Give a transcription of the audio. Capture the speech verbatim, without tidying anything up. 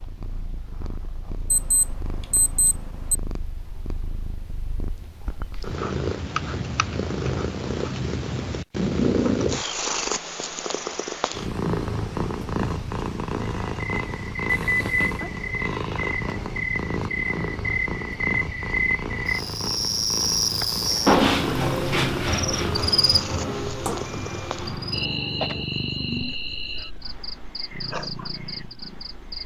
(no speech)